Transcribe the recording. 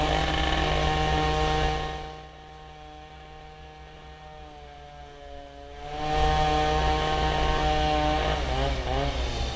(no speech)